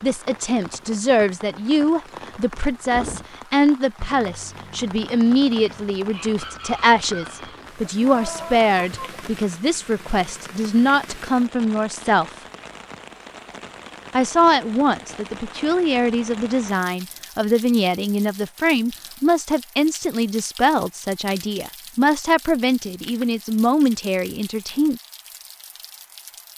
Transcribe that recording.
This attempt deserves that you, the princess, and the palace should be immediately reduced to ashes. But you are spared, because this request does not come from yourself. I saw at once that the peculiarities of the design, of the vignetting, and of the frame must have instantly dispelled such idea, must have prevented even its momentary entertainment.